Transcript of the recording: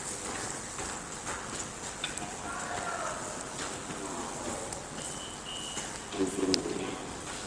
(no speech)